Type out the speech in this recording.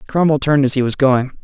Cromwell turned as he was going.